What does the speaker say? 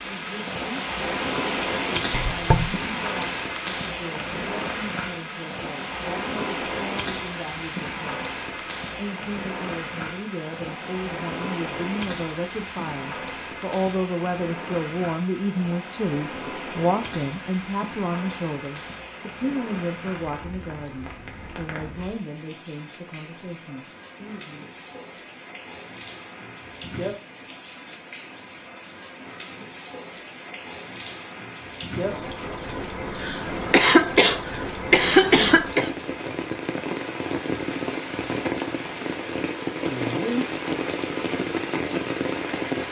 Fire. For although the weather was still warm, the evening was chilly. Walked in and tapped her on the shoulder. The two women went for a walk in the garden. And when I joined them, they changed the conversation. Yep.